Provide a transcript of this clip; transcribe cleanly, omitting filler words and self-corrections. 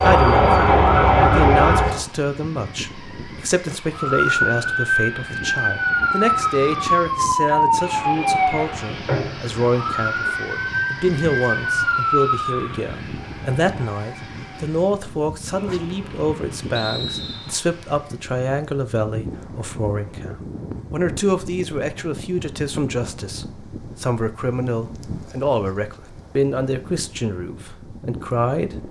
I do not think the announcement stirred them much, except in speculation as to the fate of the child. The next day, Cherokee sallied such roots of poultry as Roy and Camp afforded. He'd been here once, and will be here again. And that night, the North Fork suddenly leaped over its banks and swept up the triangular valley of Roaring Camp. One or two of these were actual fugitives from justice. Some were criminal, and all were reckless. Been under a Christian roof, and cried